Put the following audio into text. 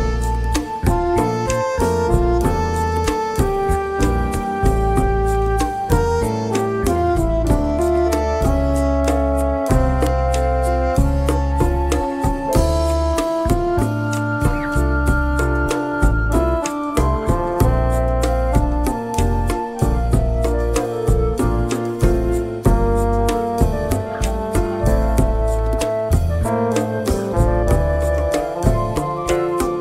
(no speech)